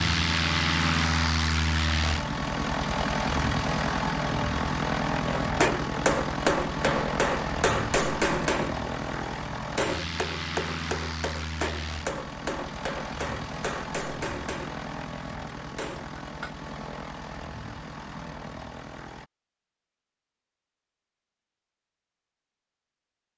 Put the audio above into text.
(no speech)